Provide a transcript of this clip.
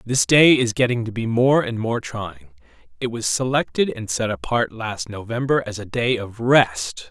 This day is getting to be more and more trying. It was selected and set apart last November as a day of rest,